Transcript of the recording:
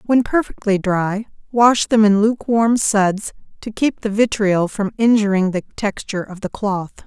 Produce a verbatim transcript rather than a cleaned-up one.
When perfectly dry, wash them in lukewarm suds to keep the vitriol from injuring the texture of the cloth.